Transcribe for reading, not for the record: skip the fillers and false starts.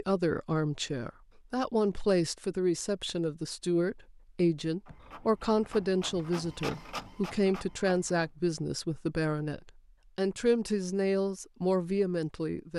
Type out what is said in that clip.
other armchair, that one placed for the reception of the steward, agent, or confidential visitor who came to transact business with the baronet, and trimmed his nails more vehemently than